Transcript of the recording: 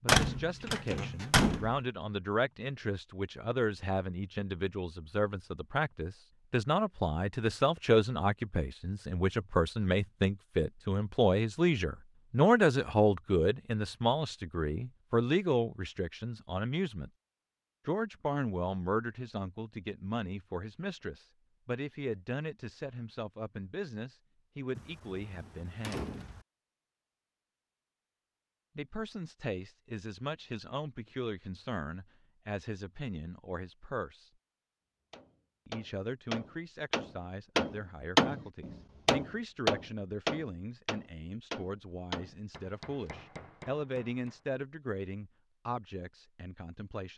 But this justification, grounded on the direct interest which others have in each individual's observance of the practice, does not apply to the self-chosen occupations in which a person may think fit to employ his leisure. Nor does it hold good in the smallest degree for legal restrictions on amusement. George Barnwell murdered his uncle to get money for his mistress, but if he had done it to set himself up in business, he would equally have been hanged. A person's taste is as much his own peculiar concern as his opinion or his purse. Each other to increase exercise of their higher faculties, increase direction of their feelings and aims towards wise instead of foolish, elevating instead of degrading objects and contemplation.